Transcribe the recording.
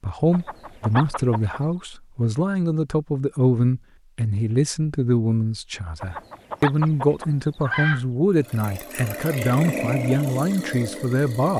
Pahom, the master of the house, was lying on the top of the oven, and he listened to the woman's chatter. Raven got into Pahom's wood at night and cut down 5 young lime trees for their bark.